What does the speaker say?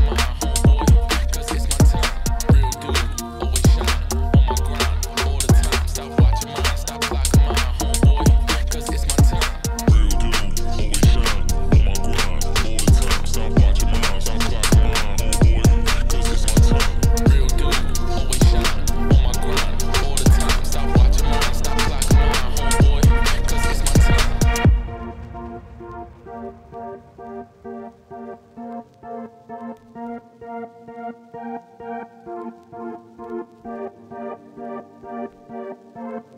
(no speech)